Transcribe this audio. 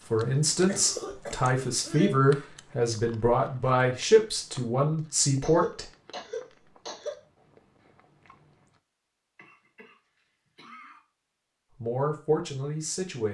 For instance, typhus fever has been brought by ships to one seaport. More fortunately situated.